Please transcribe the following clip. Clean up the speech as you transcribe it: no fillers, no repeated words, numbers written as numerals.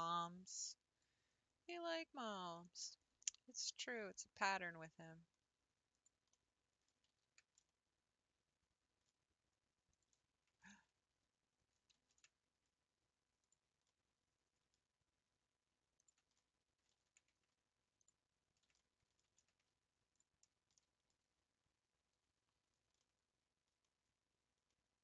moms. He like moms. It's true. It's a pattern with him.